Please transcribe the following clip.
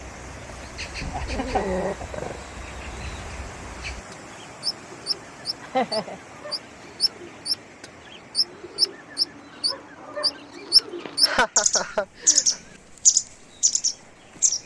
(no speech)